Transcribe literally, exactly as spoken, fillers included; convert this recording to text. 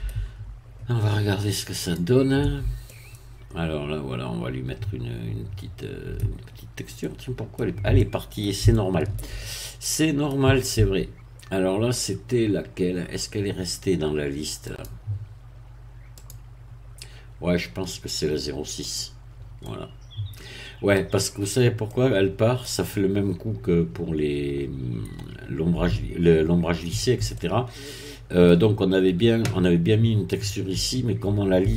On va regarder ce que ça donne. Alors là, voilà, on va lui mettre une, une, petite, euh, une petite texture. Tiens, pourquoi elle est, elle est partie? C'est normal. C'est normal, c'est vrai. Alors là, c'était laquelle? Est-ce qu'elle est restée dans la liste là? Ouais, je pense que c'est la zéro six. Voilà. Ouais, parce que vous savez pourquoi elle part? Ça fait le même coup que pour les l'ombrage l'ombrage lissé, et cetera. Euh, donc on avait bien on avait bien mis une texture ici, mais comme on la lit